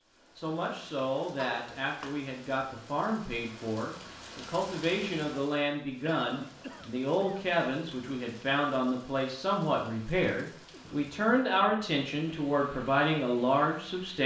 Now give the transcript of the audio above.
So much so that after we had got the farm paid for, the cultivation of the land begun, and the old cabins which we had found on the place somewhat repaired, we turned our attention toward providing a large, substantial